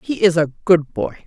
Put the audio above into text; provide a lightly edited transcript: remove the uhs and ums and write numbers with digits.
He is a good boy.